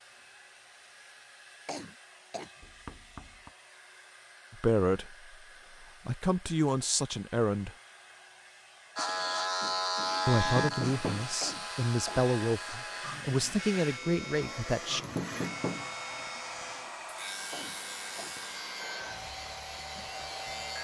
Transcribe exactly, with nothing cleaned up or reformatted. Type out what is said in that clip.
Barret, I come to you on such an errand. Oh, I thought of the new house in Miss Bella Wilfer, and was thinking at a great rate with that sh-